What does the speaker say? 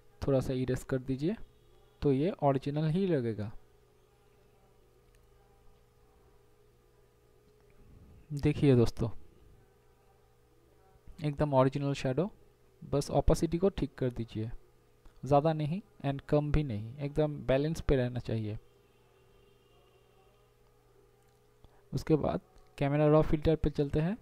थोड़ा सा इरेज कर दीजिए तो ये ओरिजिनल ही लगेगा। देखिए दोस्तों एकदम ओरिजिनल शैडो। बस ऑपेसिटी को ठीक कर दीजिए, ज़्यादा नहीं एंड कम भी नहीं, एकदम बैलेंस पे रहना चाहिए। उसके बाद कैमरा रॉ फिल्टर पे चलते हैं।